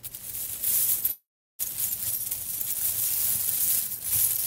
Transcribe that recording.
(no speech)